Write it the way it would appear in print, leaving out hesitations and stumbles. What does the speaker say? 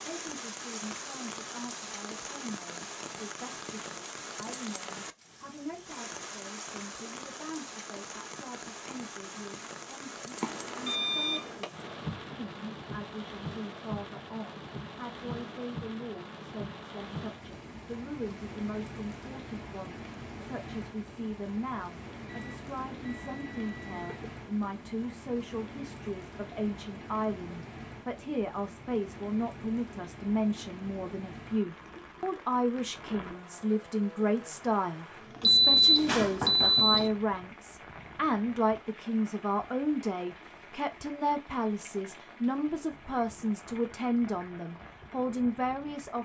Esitys saanti päättävälle kunnolla, tässäkin ainoana. Havimärkäyksellisten ja tanssipeikka saatu ensikin on täysin addition further on. Had boys be the law against their subjects, the ruins of the most important ones, such as we see them now, are described in some detail in my 2 social histories of ancient Ireland, but here our space will not permit us to mention more than a few. All Irish kings lived in great style, especially those of the higher ranks, and, like the kings of our own day, kept in their palaces numbers of persons to attend on them, holding various